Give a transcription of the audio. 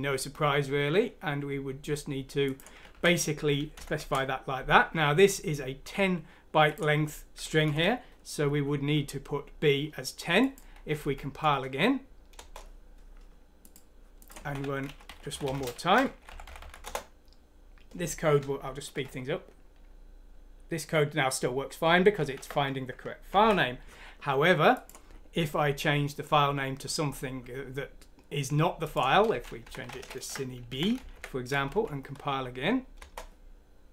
No surprise really, and we would just need to basically specify that like that. Now this is a 10 byte length string here, so we would need to put B as 10. If we compile again and run just one more time, this code will, I'll just speed things up. This code now still works fine because it's finding the correct file name. However, if I change the file name to something that is not the file, if we change it to CineB, for example, and compile again,